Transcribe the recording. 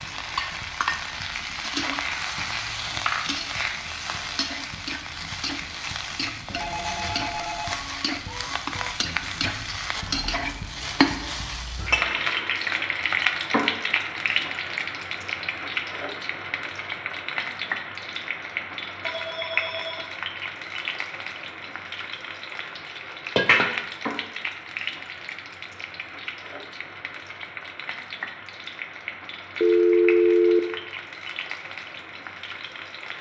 (no speech)